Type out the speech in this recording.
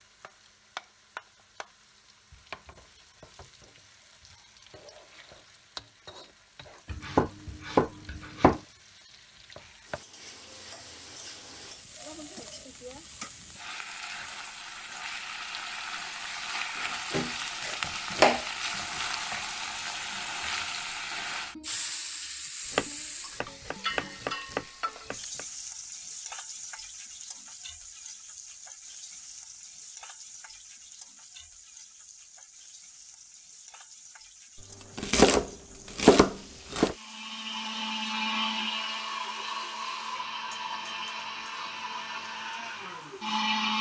(no speech)